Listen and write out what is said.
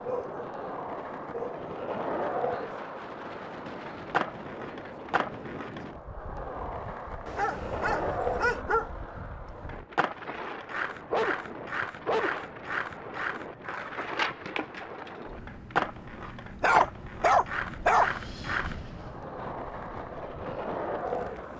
(no speech)